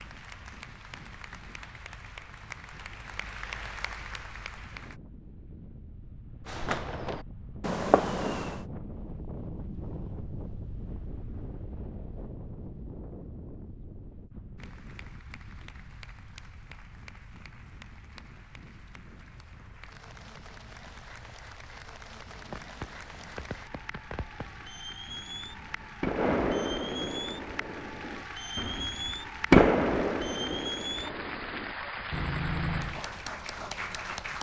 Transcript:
(no speech)